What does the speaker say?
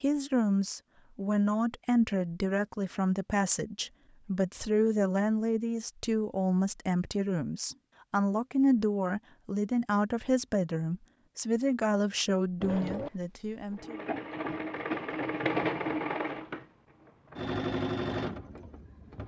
His rooms were not entered directly from the passage, but through the landlady's 2 almost empty rooms. Unlocking a door leading out of his bedroom, Svidrigaïlov showed Dunya the 2 empty rooms.